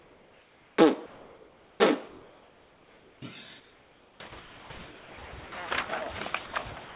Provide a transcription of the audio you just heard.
(no speech)